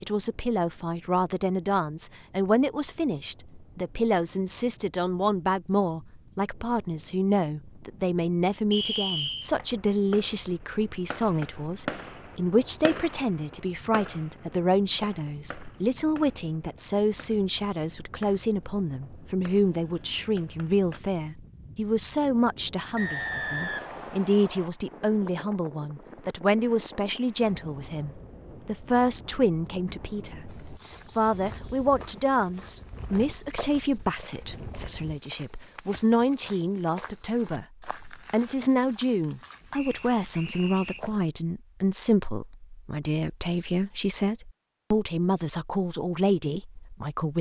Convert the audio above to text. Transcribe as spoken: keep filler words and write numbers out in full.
It was a pillow fight rather than a dance, and when it was finished, the pillows insisted on one bag more, like partners who know that they may never meet again. Such a deliciously creepy song it was, in which they pretended to be frightened at their own shadows, little witting that so soon shadows would close in upon them, from whom they would shrink in real fear. He was so much the humblest of them. Indeed, he was the only humble one, that Wendy was specially gentle with him. The first twin came to Peter. "Father, we want to dance." Miss Octavia Bassett, said her ladyship, was nineteen last October, and it is now June. "I would wear something rather quiet and, and simple, my dear Octavia," she said. "Old mother's are called old lady," Michael